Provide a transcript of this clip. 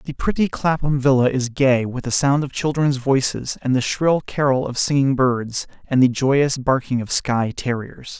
The pretty Clapham villa is gay with the sound of children's voices and the shrill carol of singing birds and the joyous barking of Skye terriers.